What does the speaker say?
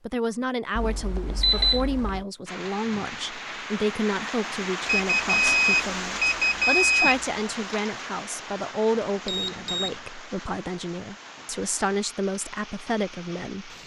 But there was not an hour to lose, for 40 miles was a long march, and they could not hope to reach Granite House before night. "Let us try to enter Granite House by the old opening at the lake," replied the engineer, to astonish the most apathetic of men.